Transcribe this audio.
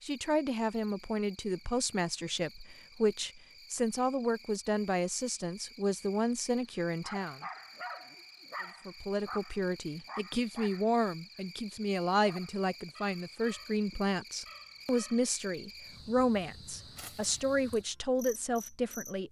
She tried to have him appointed to the postmastership, which, since all the work was done by assistants, was the one sinecure in town. For political purity. It keeps me warm and keeps me alive until I can find the first green plants. It was mystery, romance, a story which told itself differently